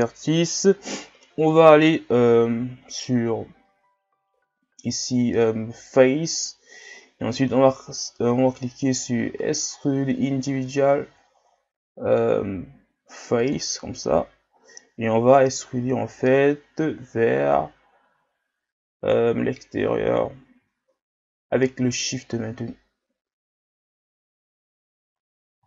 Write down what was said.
expertise. On va aller sur ici face, et ensuite on va cliquer sur extrude individual face comme ça, et on va extruder en fait vers l'extérieur avec le shift maintenu.